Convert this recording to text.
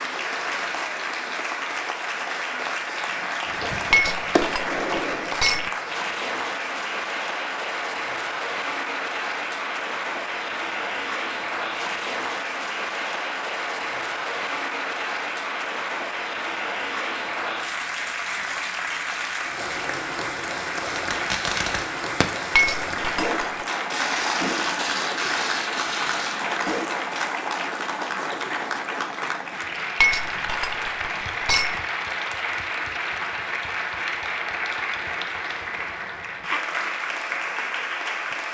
(no speech)